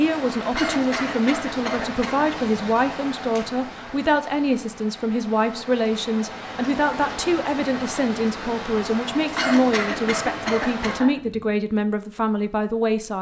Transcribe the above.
Here was an opportunity for Mr. Tulliver to provide for his wife and daughter without any assistance from his wife's relations, and without that too evident descent into pauperism which makes it annoying to respectable people to meet the degraded member of the family by the wayside.